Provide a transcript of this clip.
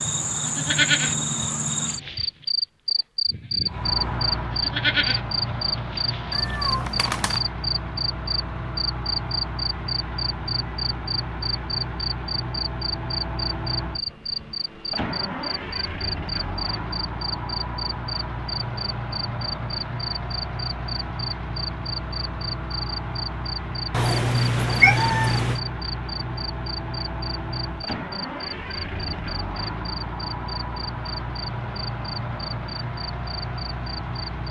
(no speech)